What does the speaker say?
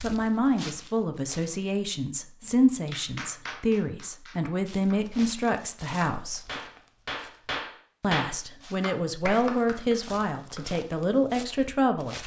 But my mind is full of associations, sensations, theories, and with them it constructs the house. Last, when it was well worth his while to take the little extra trouble of